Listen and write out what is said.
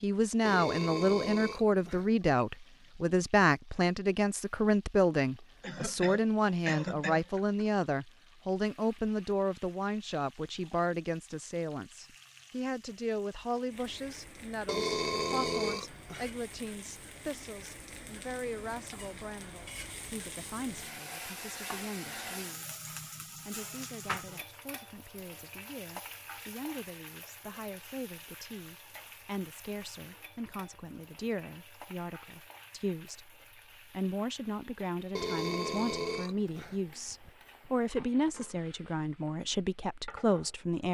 He was now in the little inner court of the redoubt, with his back planted against the Corinth building, a sword in one hand, a rifle in the other, holding open the door of the wine shop which he barred against assailants. He had to deal with holly bushes, nettles, hawthorns, eglantines, thistles, and very irascible brambles. These of the finest flavor consist of the youngest leaves, and as these are gathered at 4 different periods of the year, the younger the leaves, the higher flavored the tea, and the scarcer, and consequently the dearer, the article is used. And more should not be ground at a time than is wanted for immediate use. Or if it be necessary to grind more, it should be kept closed from the air.